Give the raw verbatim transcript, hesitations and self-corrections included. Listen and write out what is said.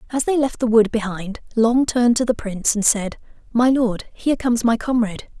As they left the wood behind, Long turned to the prince and said, "My lord, here comes my comrade."